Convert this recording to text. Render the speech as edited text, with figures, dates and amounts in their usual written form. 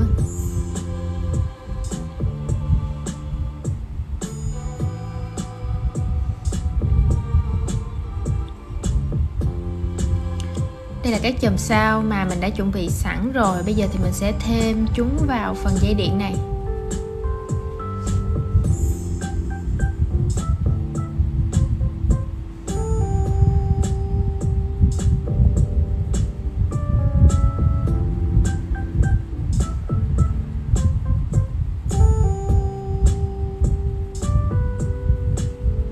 Đây là các chòm sao mà mình đã chuẩn bị sẵn rồi. Bây giờ thì mình sẽ thêm chúng vào phần dây điện này.